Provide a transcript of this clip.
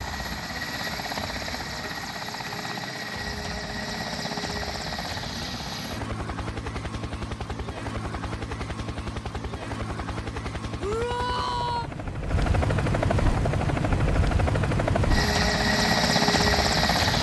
(no speech)